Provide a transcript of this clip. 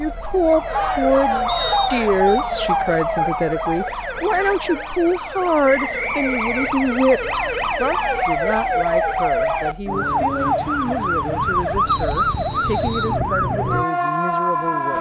"You poor dears," she cried sympathetically. "Why don't you pull hard, then you wouldn't be whipped." Buck did not like her, but he was feeling too miserable to resist her, taking it as part of the day's miserable work.